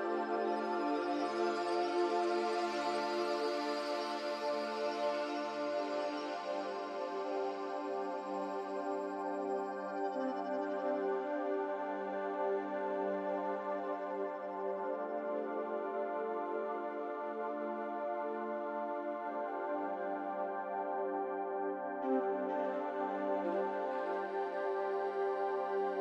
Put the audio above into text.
(no speech)